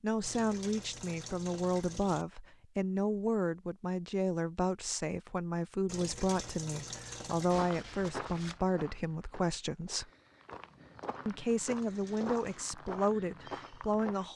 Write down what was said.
No sound reached me from the world above, and no word would my jailer vouchsafe when my food was brought to me, although I at first bombarded him with questions. The casing of the window exploded, blowing a